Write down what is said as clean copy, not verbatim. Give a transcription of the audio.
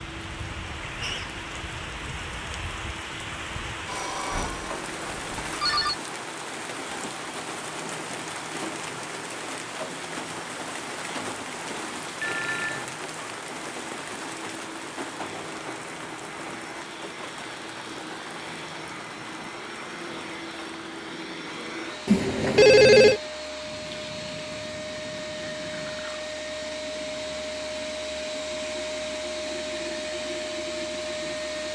(no speech)